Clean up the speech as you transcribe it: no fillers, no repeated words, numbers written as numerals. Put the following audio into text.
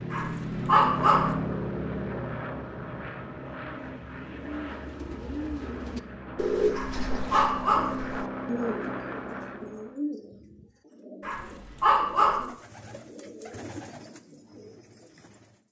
(no speech)